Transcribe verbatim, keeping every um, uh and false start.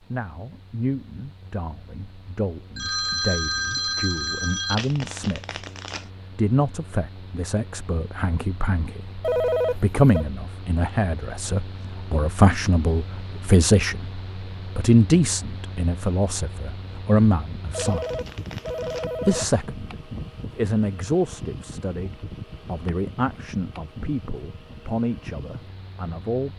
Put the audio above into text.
Now, Newton, Darwin, Dalton, Davy, Joule and Adam Smith did not affect this expert hanky-panky becoming enough in a hairdresser or a fashionable physician, but indecent in a philosopher or a man of science. This second is an exhaustive study of the reaction of people upon each other and of all